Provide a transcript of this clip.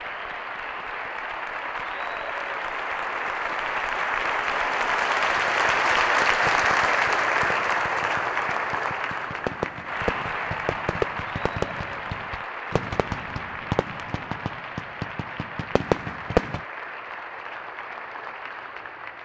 (no speech)